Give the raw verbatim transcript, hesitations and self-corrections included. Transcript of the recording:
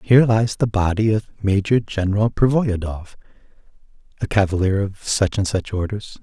Here lies the body of Major General Pervoyedov, a cavalier of such and such orders,